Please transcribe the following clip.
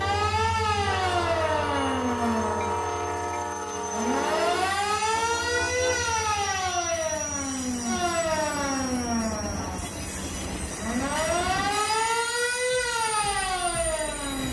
(no speech)